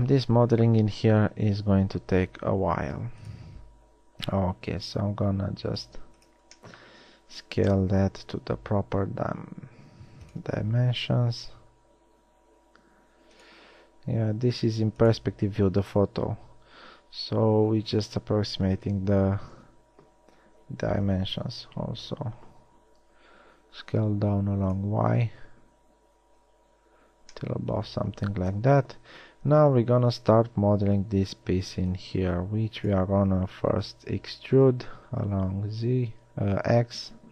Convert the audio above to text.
This modeling in here is going to take a while. Okay, so I'm gonna just scale that to the proper dimensions. Yeah, this is in perspective view, the photo, so we're just approximating the dimensions. Also scale down along Y till about something like that. Now we're gonna start modeling this piece in here, which we are gonna first extrude along X.